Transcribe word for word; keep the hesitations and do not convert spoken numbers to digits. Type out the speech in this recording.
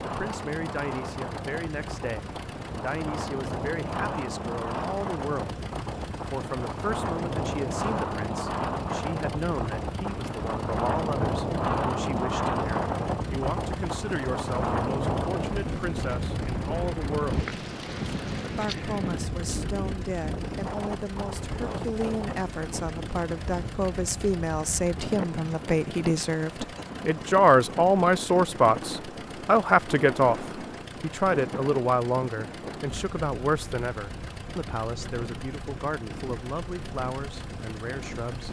Prince married Dionysia the very next day, and Dionysia was the very happiest girl in all the world. For from the first moment that she had seen the prince, she had known that he was the one above all others whom she wished to marry. You ought to consider yourself the most fortunate princess in all the world. Barcomas was stone dead, and only the most Herculean efforts on the part of Darkova's females saved him from the fate he deserved. It jars all my sore spots. I'll have to get off. He tried it a little while longer, and shook about worse than ever. In the palace there was a beautiful garden full of lovely flowers and rare shrubs,